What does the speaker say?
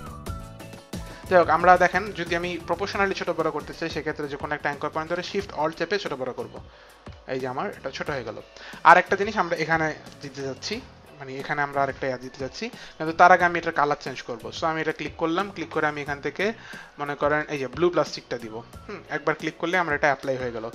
যাই হোক, আমরা দেখেন যদি আমি প্রপোর্শনালি ছোট বড় করতে চাই সেক্ষেত্রে যে কোনো একটা অ্যাঙ্কর পয়েন্ট ধরে শিফট অল্ট চেপে ছোট বড় করব। এই যে আমার এটা ছোট হয়ে গেল। আর একটা জিনিস আমরা এখানে দিতে যাচ্ছি, মানে এখানে আমরা আরেকটা দিতে যাচ্ছি, কিন্তু তার আগে আমি এটা কালার চেঞ্জ করব। সো আমি এটা ক্লিক করলাম, ক্লিক করে আমি এখান থেকে মনে করেন এই যে ব্লু প্লাস্টিকটা দিব। একবার ক্লিক করলে আমরা এটা অ্যাপ্লাই হয়ে গেল।